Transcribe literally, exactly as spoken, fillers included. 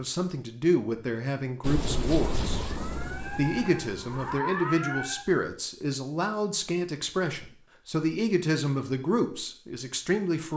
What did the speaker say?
something to do with their having groups wars. The egotism of their individual spirits is allowed scant expression, so the egotism of the groups is extremely